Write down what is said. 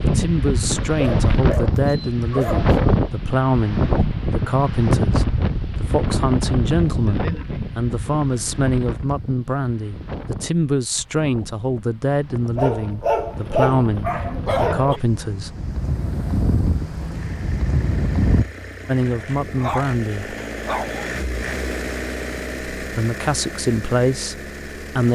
The timbers strain to hold the dead and the living, the ploughmen, the carpenters, the fox-hunting gentlemen, and the farmers smelling of mutton brandy. The timbers strain to hold the dead and the living, the ploughmen, the carpenters, smelling of mutton brandy. And the cassocks in place,